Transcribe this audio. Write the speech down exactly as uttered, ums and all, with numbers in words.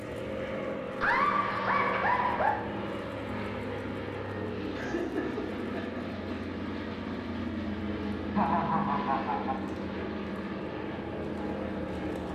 Ha ha ha ha ha ha.